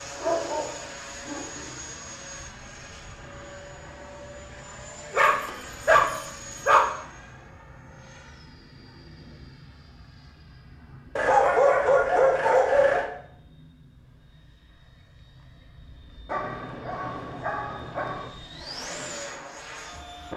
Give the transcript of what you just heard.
(no speech)